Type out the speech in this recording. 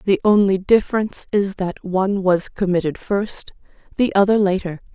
The only difference is that one was committed first, the other later.